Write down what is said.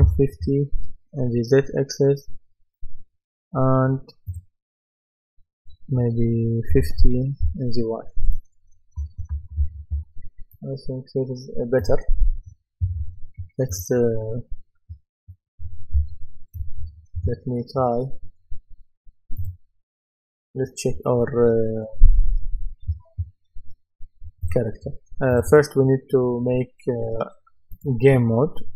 50 and the z-axis, and maybe 50 in the y. I think that is better. Let me try. Let's check our character. First we need to make game mode.